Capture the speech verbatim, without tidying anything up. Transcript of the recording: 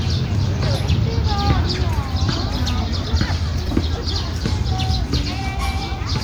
(no speech)